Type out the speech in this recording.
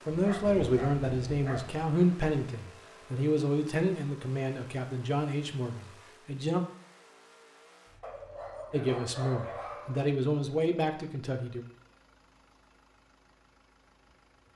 From those letters we learned that his name was Calhoun Pennington, that he was a lieutenant in the command of Captain John H. Morgan, a general to give us more, and that he was on his way back to Kentucky to